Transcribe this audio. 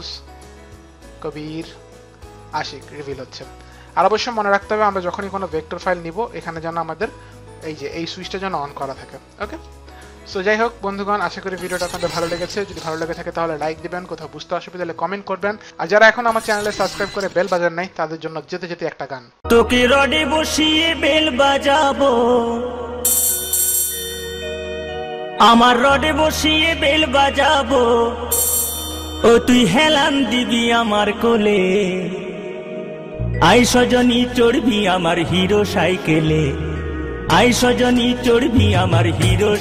কবির, Ashiq reveal হচ্ছে। আর অবশ্যই মনে রাখতে হবে আমরা যখনই কোনো ভেক্টর ফাইল নিব এখানে যেন আমাদের এই সুইচটা যেন অন করা থাকে। ওকে, সো যাই হোক বন্ধুগণ, আশা করি ভিডিওটা আপনাদের ভালো লেগেছে। যদি ভালো লেগে থাকে তাহলে লাইক দিবেন, কোথাও বুঝতে অসুবিধা হলে কমেন্ট করবেন। আর যারা এখন আমার চ্যানেলে সাবস্ক্রাইব করে বেল বাজান নাই তাদের জন্য যেতে যেতে একটা গান। তোকে রডে বসিয়ে বেল বাজাবো, আমার রডে বসিয়ে বেল বাজাবো, ও তুই হেলান দিবি আমার কোলে, আই সজনী চড়বি আমার হিরো সাইকেলে, আই সজনী চড়বি আমার হিরো